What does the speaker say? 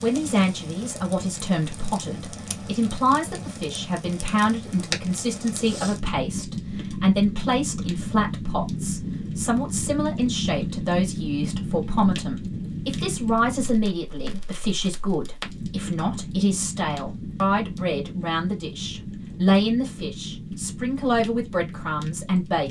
When these anchovies are what is termed potted, it implies that the fish have been pounded into the consistency of a paste and then placed in flat pots, somewhat similar in shape to those used for pomatum. If this rises immediately, the fish is good. If not, it is stale. Fried bread round the dish. Lay in the fish, sprinkle over with breadcrumbs and bake.